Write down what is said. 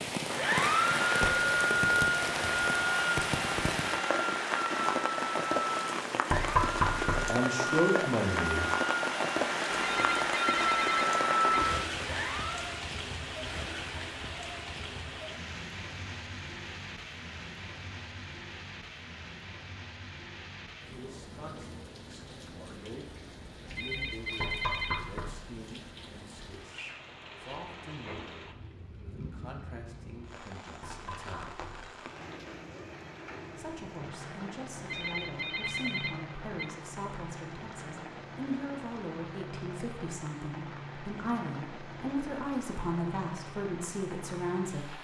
On Stroke Monday. Contrasting templates in time. Such a horse and just such a rider were seen upon the prairies of southwestern Texas in the year of our Lord 1850-something, an island, and with her eyes upon the vast verdant sea that surrounds it,